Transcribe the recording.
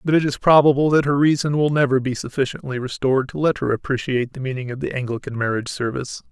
but it is probable that her reason will never be sufficiently restored to let her appreciate the meaning of the Anglican marriage service.